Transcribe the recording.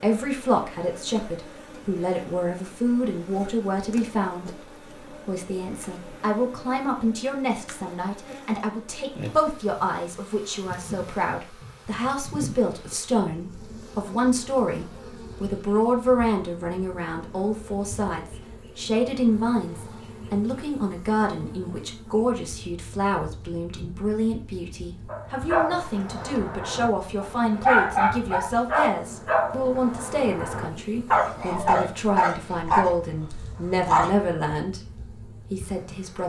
Every flock had its shepherd, who led it wherever food and water were to be found, was the answer. I will climb up into your nest some night, and I will take both your eyes, of which you are so proud. The house was built of stone, of 1 story, with a broad veranda running around all 4 sides, shaded in vines, and looking on a garden in which gorgeous-hued flowers bloomed in brilliant beauty. Have you nothing to do but show off your fine clothes and give yourself airs? You will want to stay in this country, instead of trying to find gold in Never Never Land, he said to his brother.